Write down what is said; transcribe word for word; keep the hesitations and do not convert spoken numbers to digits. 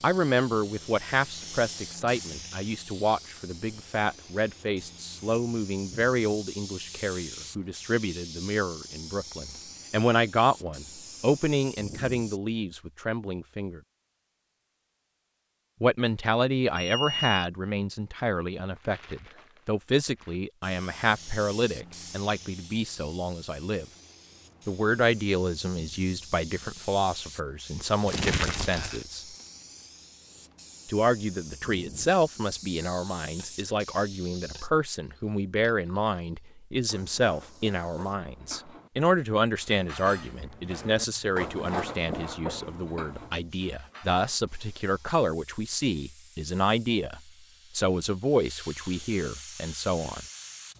I remember with what half-suppressed excitement I used to watch for the big, fat, red-faced, slow-moving, very old English carrier who distributed the Mirror in Brooklyn. And when I got one, opening and cutting the leaves with trembling fingers. What mentality I ever had remains entirely unaffected, though physically I am a half-paralytic and likely to be so long as I live. The word idealism is used by different philosophers in somewhat different senses. To argue that the tree itself must be in our minds is like arguing that a person whom we bear in mind is himself in our minds. In order to understand his argument, it is necessary to understand his use of the word idea. Thus, a particular color which we see is an idea. So is a voice which we hear, and so on.